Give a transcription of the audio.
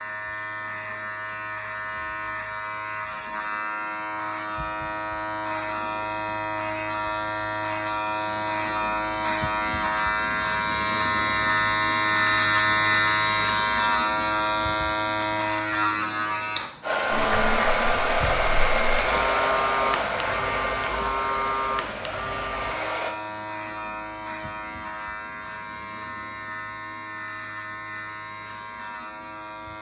(no speech)